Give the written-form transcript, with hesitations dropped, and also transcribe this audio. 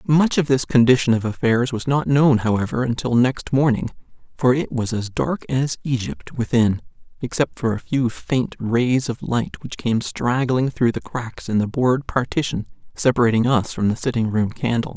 Much of this condition of affairs was not known, however, until next morning, for it was as dark as Egypt within, except for a few faint rays of light which came straggling through the cracks in the board partition separating us from the sitting-room candle.